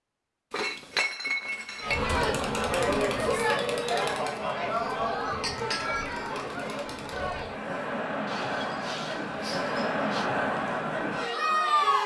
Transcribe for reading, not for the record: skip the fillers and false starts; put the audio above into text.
(no speech)